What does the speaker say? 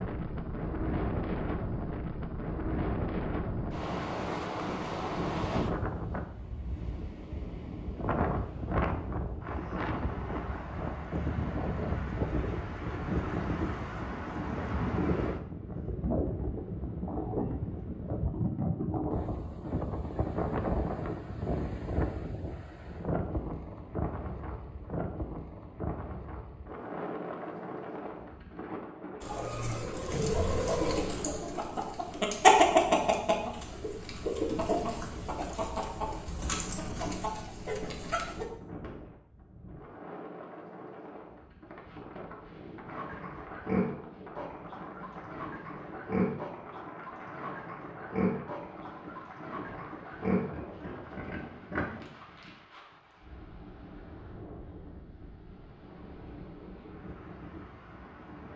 (no speech)